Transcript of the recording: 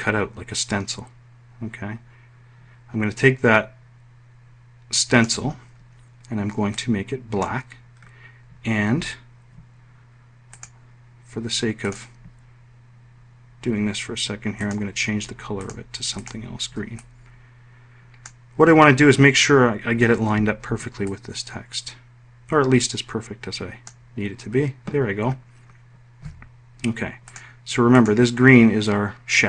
cut out like a stencil. Okay, I'm going to take that stencil and I'm going to make it black, and for the sake of doing this for a second here, I'm going to change the color of it to something else, green. What I want to do is make sure I get it lined up perfectly with this text, or at least as perfect as I need it to be. There I go. Okay, so remember, this green is our shadow.